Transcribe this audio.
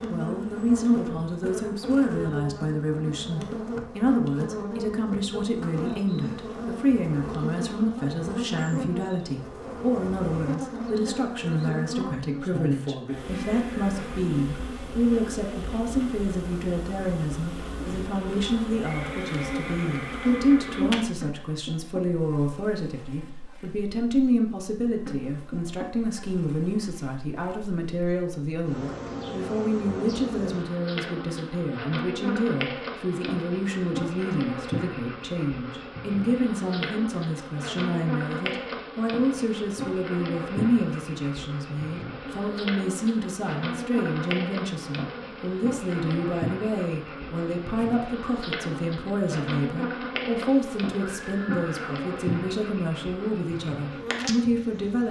Well, the reasonable part of those hopes were realised by the revolution. In other words, it accomplished what it really aimed at, the freeing of commerce from the fetters of sham feudality, or in other words, the destruction of aristocratic privilege. If that must be, we will accept the passing phase of utilitarianism as a foundation for the art which is to be. To attempt to answer such questions fully or authoritatively would be attempting the impossibility of constructing a scheme of a new society out of the materials of the old before we knew which of those materials would disappear and which endure through the evolution which is leading us to the great change. In giving some hints on this question, I know that, while all socialists will agree with many of the suggestions made, some of them may seem to sound strange and venturesome. And this they do, by the way, when they pile up the profits of the employers of labour, or force them to expend those profits in bitter commercial war with each other. Committee for Development